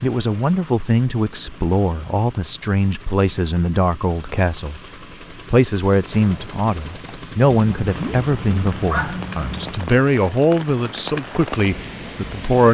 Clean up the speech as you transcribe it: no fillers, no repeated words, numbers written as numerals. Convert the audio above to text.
It was a wonderful thing to explore all the strange places in the dark old castle. Places where it seemed odd. No one could have ever been before. To bury a whole village so quickly that the poor